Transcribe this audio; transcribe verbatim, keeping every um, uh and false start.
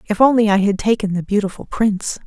If only I had taken the beautiful prince.